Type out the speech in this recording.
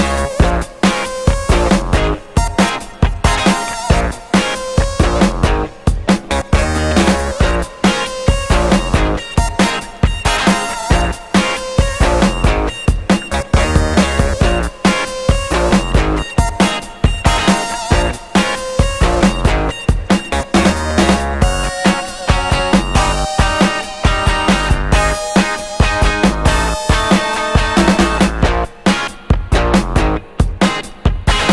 (no speech)